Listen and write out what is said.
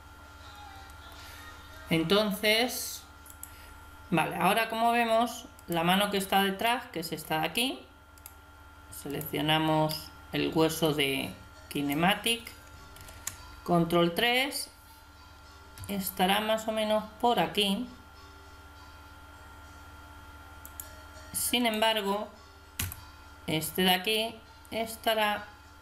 Entonces, vale, ahora como vemos, la mano que está detrás, que es esta de aquí, seleccionamos el hueso de Kinematic, control 3, estará más o menos por aquí. Sin embargo, este de aquí estará